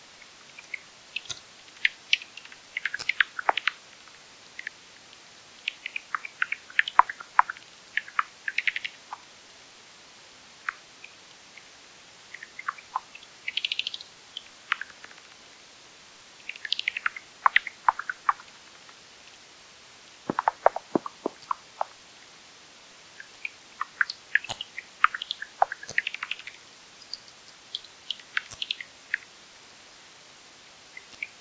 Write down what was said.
(no speech)